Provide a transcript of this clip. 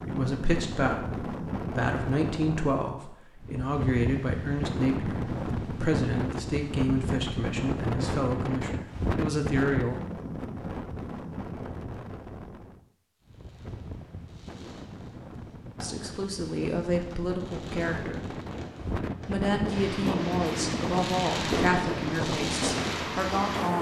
It was a pitched battle, that of 1912, inaugurated by Ernest Napier, president of the State Game and Fish Commission and his fellow commissioner. It was at the Oriole. Exclusively of a political character. Madame Guillotine morals, above all, Catholic in her tastes, are not on